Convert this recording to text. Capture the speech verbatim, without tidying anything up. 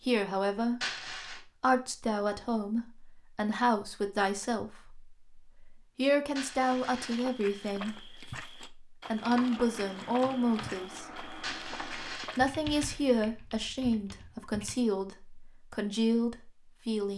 Here, however, art thou at home, and house with thyself. Here canst thou utter everything, and unbosom all motives. Nothing is here ashamed of concealed, congealed feeling.